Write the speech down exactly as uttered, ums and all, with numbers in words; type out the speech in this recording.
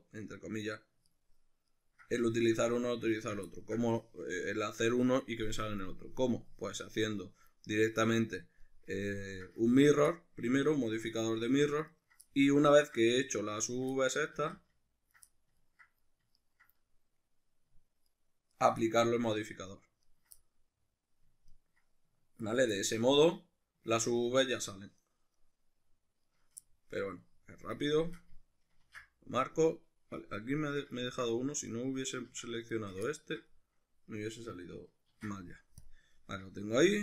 entre comillas, el utilizar uno o utilizar el otro. ¿Cómo? El hacer uno y que me salga en el otro. ¿Cómo? Pues haciendo directamente eh, un mirror, primero un modificador de mirror, y una vez que he hecho las U Vs estas, aplicarlo en modificador. ¿Vale? De ese modo las U Vs ya salen. Pero bueno, es rápido. Marco. Vale, aquí me, de, me he dejado uno. Si no hubiese seleccionado este, me hubiese salido mal ya. Vale, lo tengo ahí.